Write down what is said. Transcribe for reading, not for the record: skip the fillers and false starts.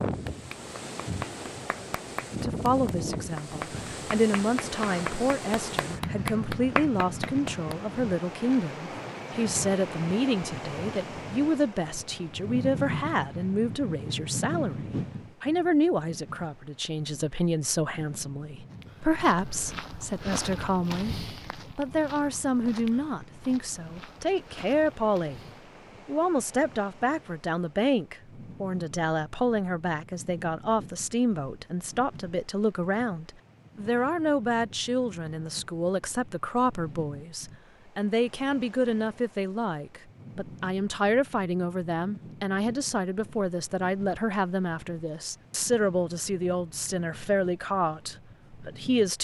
To follow this example, and in a month's time poor Esther had completely lost control of her little kingdom. He said at the meeting today that you were the best teacher we'd ever had and moved to raise your salary. I never knew Isaac Cropper to change his opinions so handsomely. Perhaps, said Esther calmly, but there are some who do not think so. Take care, Polly. You almost stepped off backward down the bank, warned Adela, pulling her back as they got off the steamboat and stopped a bit to look around. There are no bad children in the school except the Cropper boys, and they can be good enough if they like. But I am tired of fighting over them, and I had decided before this that I'd let her have them after this. Considerable to see the old sinner fairly caught, but he is